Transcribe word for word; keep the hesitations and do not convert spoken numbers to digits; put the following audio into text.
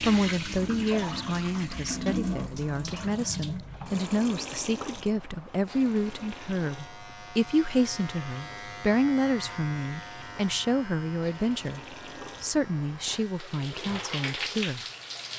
For more than thirty years my aunt has studied there the art of medicine, and knows the secret gift of every root and herb. If you hasten to her, bearing letters from me, and show her your adventure, certainly she will find counsel and cure."